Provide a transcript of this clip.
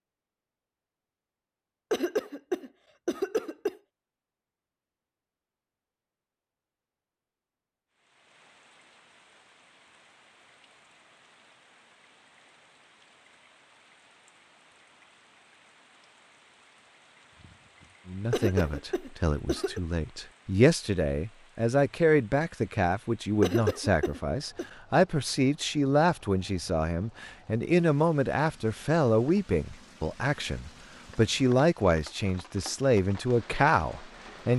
Nothing of it, till it was too late. Yesterday, as I carried back the calf which you would not sacrifice, I perceived she laughed when she saw him, and in a moment after fell a-weeping. Well, action. But she likewise changed the slave into a cow, and